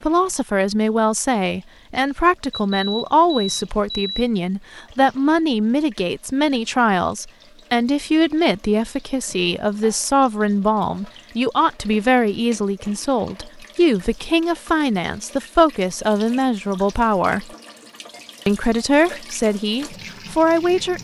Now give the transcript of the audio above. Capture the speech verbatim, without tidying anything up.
Philosophers may well say, and practical men will always support the opinion, that money mitigates many trials, and if you admit the efficacy of this sovereign balm, you ought to be very easily consoled, you, the king of finance, the focus of immeasurable power. "Creditor," said he, "for I wager